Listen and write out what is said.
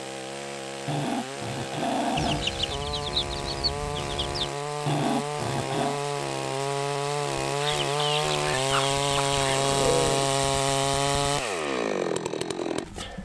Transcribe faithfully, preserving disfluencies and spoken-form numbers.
(no speech)